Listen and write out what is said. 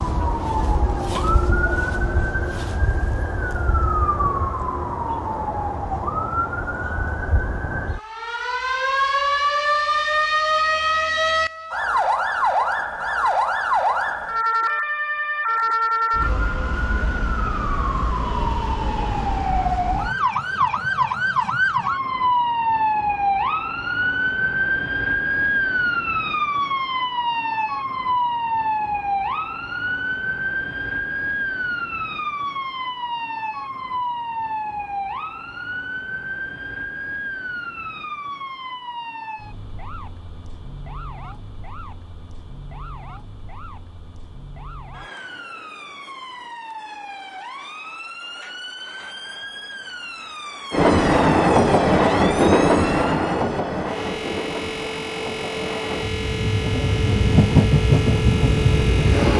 (no speech)